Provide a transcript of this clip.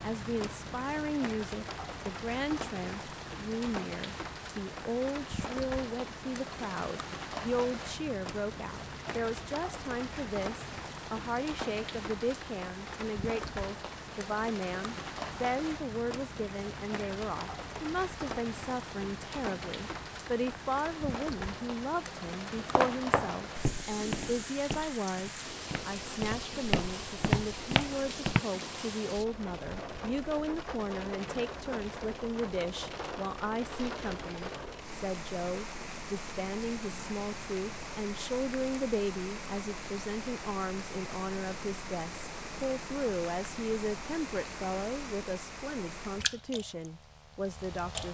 as the inspiring music, the grand tread drew near, the old shrill went through the crowd, the old cheer broke out. There was just time for this, a hearty shake of the big hand, and a grateful "Good bye, ma'am." Then the word was given and they were off. He must have been suffering terribly, but he thought of the woman who loved him before himself, and busy as I was, I snatched a moment to send a few words of hope to the old mother. "You go in the corner and take turns licking the dish, while I see company," said Joe, disbanding his small troop, and shouldering the baby as if presenting arms in honor of his guest. "Pull through, as he is a temperate fellow with a splendid constitution," was the doctor's